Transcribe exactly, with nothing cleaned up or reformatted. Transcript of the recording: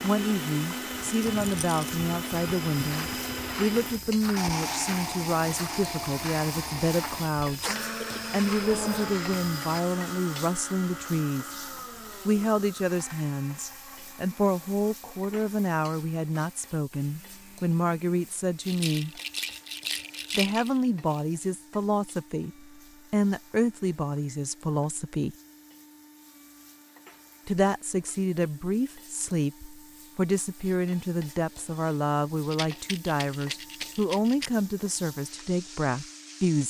One evening, seated on the balcony outside the window, we looked at the moon, which seemed to rise with difficulty out of its bed of clouds, and we listened to the wind violently rustling the trees. We held each other's hands, and for a whole quarter of an hour we had not spoken, when Marguerite said to me, "The heavenly bodies is philosophy, and the earthly bodies is philosophy." To that succeeded a brief sleep, for disappearing into the depths of our love, we were like two divers who only come to the surface to take breath, fusing.